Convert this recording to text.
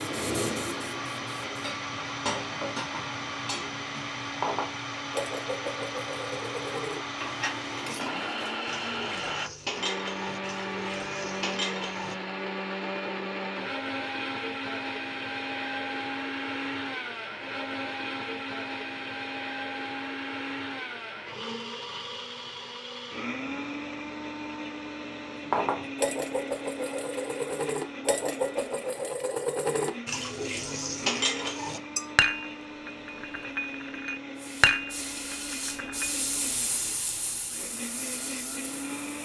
(no speech)